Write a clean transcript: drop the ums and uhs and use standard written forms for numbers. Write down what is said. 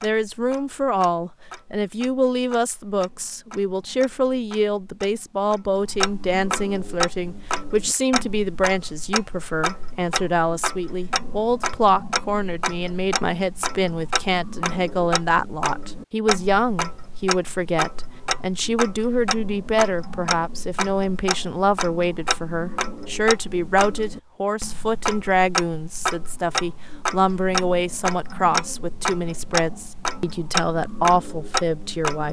There is room for all, and if you will leave us the books, we will cheerfully yield the baseball, boating, dancing, and flirting, which seem to be the branches you prefer," answered Alice sweetly. "Old Plock cornered me and made my head spin with Kant and Hegel and that lot. He was young, he would forget, and she would do her duty better, perhaps, if no impatient lover waited for her. Sure to be routed, horse, foot, and dragoons," said Stuffy, lumbering away somewhat cross with too many spreads. "You'd tell that awful fib to your wife,"